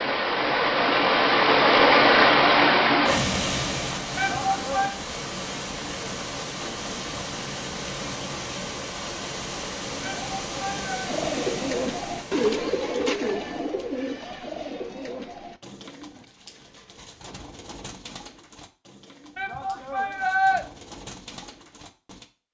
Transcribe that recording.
(no speech)